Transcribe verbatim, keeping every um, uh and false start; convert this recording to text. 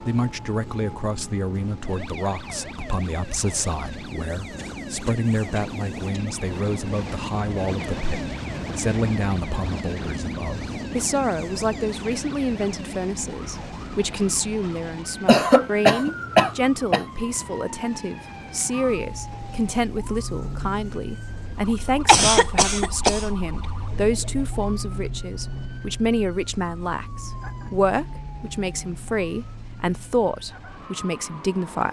They marched directly across the arena toward the rocks upon the opposite side, where, spreading their bat-like wings, they rose above the high wall of the pit, settling down upon the boulders above. His sorrow was like those recently invented furnaces, which consume their own smoke. Green, gentle, peaceful, attentive, serious, content with little, kindly, and he thanks God for having bestowed on him those two forms of riches which many a rich man lacks: work, which makes him free, and thought, which makes him dignified.